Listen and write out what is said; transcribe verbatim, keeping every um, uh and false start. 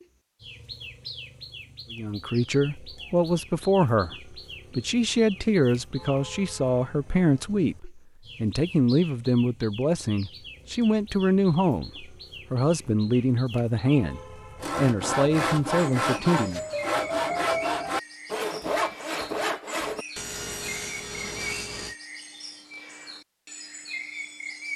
The young creature, what was before her? But she shed tears because she saw her parents weep, and taking leave of them with their blessing, she went to her new home, her husband leading her by the hand, and her slaves and servants attending her.